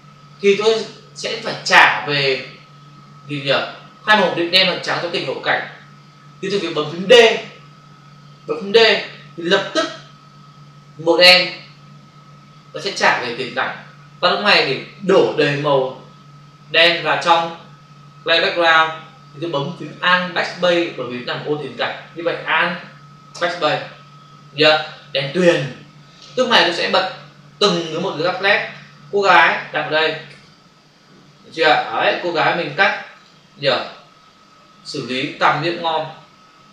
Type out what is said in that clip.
thì tôi sẽ phải trả về gì nhỉ, 2 màu điểm đen và trắng cho kịch ngộ cảnh. Thì từ việc bấm phím D thì lập tức màu đen nó sẽ trả về tiền cảnh. Ta lúc này để đổ đầy màu đen vào trong play background thì tôi bấm phím Alt Backspace bởi vì nằm ô tiền cảnh. Như vậy Alt Backspace đèn tuyền. Lúc này tôi sẽ bật từng một cái góc led. Cô gái đặt vào đây, được chưa? Đấy, cô gái mình cắt xử lý tầm liếc ngon.